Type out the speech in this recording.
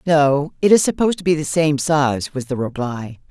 No, it is supposed to be the same size, was the reply.